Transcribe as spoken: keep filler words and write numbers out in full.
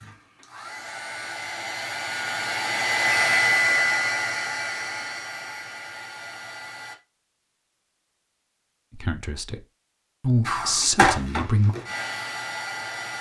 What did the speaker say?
Characteristic will certainly bring